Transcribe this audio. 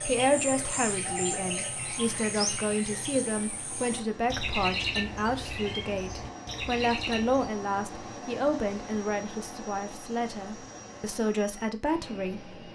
He air-dressed hurriedly and, instead of going to see them, went to the back porch and out through the gate. When left alone at last, he opened and read his wife's letter. The soldiers at the battery.